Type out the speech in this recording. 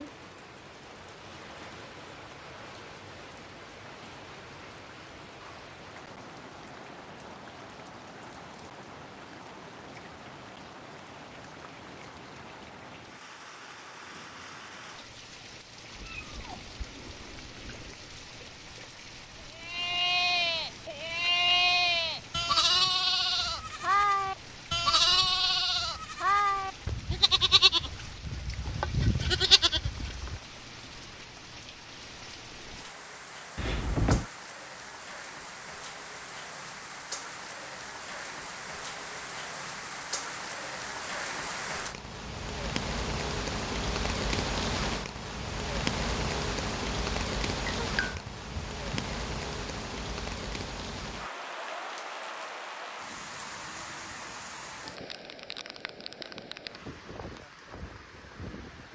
(no speech)